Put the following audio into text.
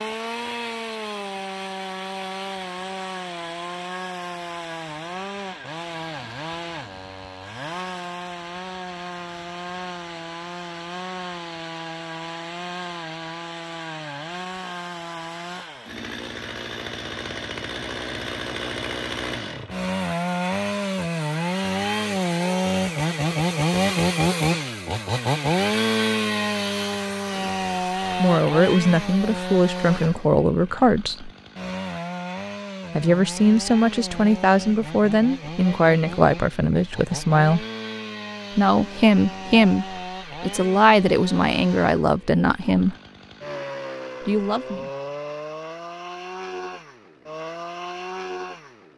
Moreover, it was nothing but a foolish drunken quarrel over cards. "Have you ever seen so much as 20,000 before then?" inquired Nikolai Parfenovitch with a smile. "No, him. It's a lie that it was my anger I loved and not him." "Do you love me?"